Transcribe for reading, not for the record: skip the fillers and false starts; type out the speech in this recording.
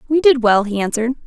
"We did well," he answered.